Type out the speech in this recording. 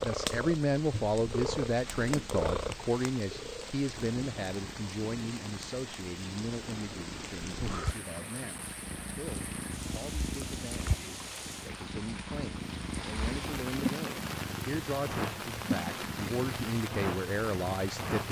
Thus every man will follow this or that train of thought according as he has been in the habit of conjoining and associating the mental images of things in which he has now. Still, all these big advantages that continue playing, they wanted to learn the game. Here Dodger is back in order to indicate where error lies that